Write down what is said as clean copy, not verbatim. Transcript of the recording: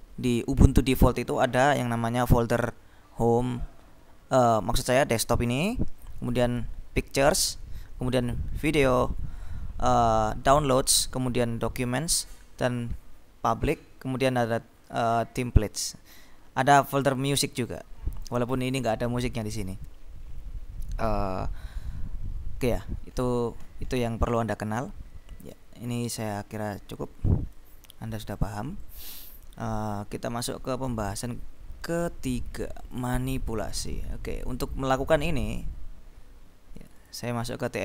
di Ubuntu default itu ada yang namanya folder home, maksud saya desktop ini, kemudian pictures, kemudian video, downloads, kemudian documents, dan public, kemudian ada templates. Ada folder music juga, walaupun ini nggak ada musiknya di sini. Oke ya, itu yang perlu Anda kenal. Ya, ini saya kira cukup. Anda sudah paham. Kita masuk ke pembahasan ketiga, manipulasi. Oke, untuk melakukan ini, ya, saya masuk ke